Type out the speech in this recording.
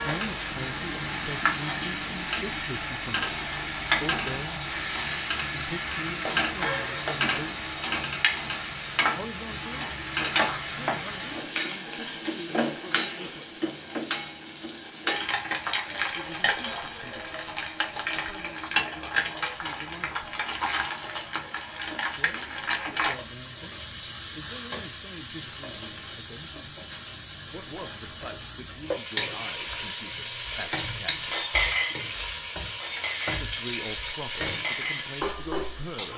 Aí, acontece o seguinte, eu sei que quando couber, retiro e coloco horizontal. Não, horizontal, não sei porque eu sou de vertical. Eu sou difícil de vertical. Exatamente porque eu não chego mais alto. Certo? Então, tudo bem, ok? What was the fight between your eyes, computer, back in Kansas? History or trouble with a complaint to go further?